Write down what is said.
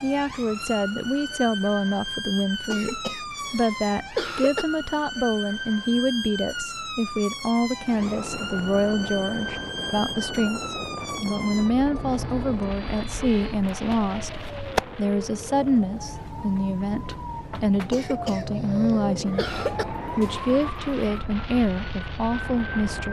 He afterwards said that we sailed well enough with the wind free, but that, give him a taut bowline and he would beat us, if we had all the canvas of the Royal George about the strings. But when a man falls overboard at sea and is lost, there is a suddenness in the event, and a difficulty in realizing it, which give to it an air of awful mystery.